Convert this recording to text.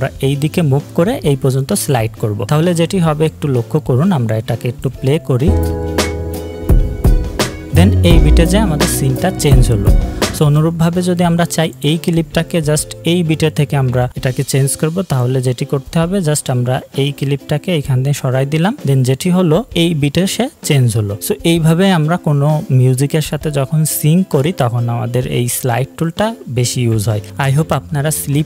এই দিকে মুভ করে এই পর্যন্ত স্লাইড করব। তাহলে যেটি হবে একটু লক্ষ্য করুন, আমরা এটাকে একটু প্লে করি, দেন এই বিটে যে আমাদের সিনটা চেঞ্জ হলো। সো অনুরূপভাবে যদি আমরা চাই এই ক্লিপটাকে জাস্ট এই বিটে থেকে আমরা এটাকে চেঞ্জ করব, তাহলে যেটি করতে হবে জাস্ট আমরা এই ক্লিপটাকে এইখান থেকে সরাই দিলাম, দেন যেটি হলো এই বিটে সে চেঞ্জ হলো। সো এইভাবে আমরা কোনো মিউজিকের সাথে যখন সিঙ্ক করি তখন আমাদের এই স্লাইড টুলটা বেশি ইউজ হয়। আই হোপ আপনারা স্লিপ